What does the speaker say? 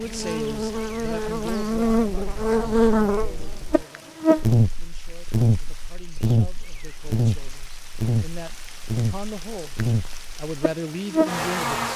would say is that in short, the parting love of their cold shoulders, in that, upon the whole, I would rather leave in windows